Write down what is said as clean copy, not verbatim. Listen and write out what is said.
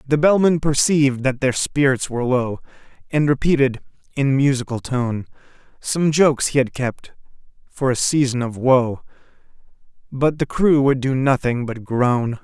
The bellman perceived that their spirits were low, and repeated, in musical tone, some jokes he had kept for a season of woe. But the crew would do nothing but groan.